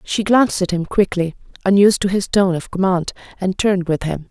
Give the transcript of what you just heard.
She glanced at him quickly, unused to his tone of command, and turned with him.